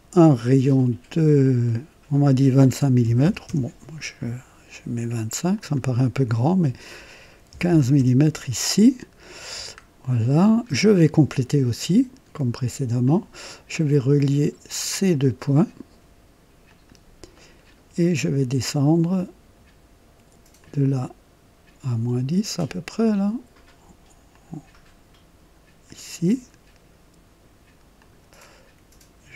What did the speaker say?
un rayon de, on m'a dit 25 mm, bon, moi je mets 25, ça me paraît un peu grand, mais 15 mm ici, voilà, je vais compléter aussi, comme précédemment, je vais relier ces deux points, et je vais descendre de là à moins 10 à peu près, là, ici.